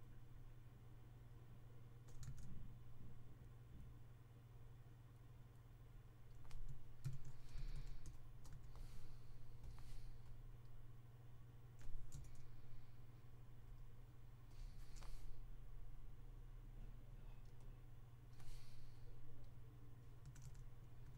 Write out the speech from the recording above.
(no speech)